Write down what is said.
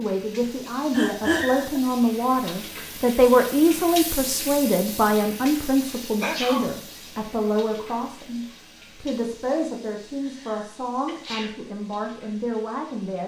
with the idea of floating on the water that they were easily persuaded by an unprincipled trader at the lower crossing to dispose of their teams for a song and to embark in their wagon bed